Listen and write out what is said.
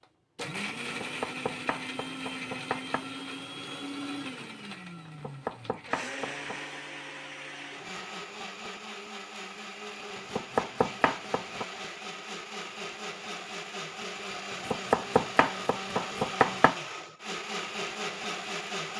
(no speech)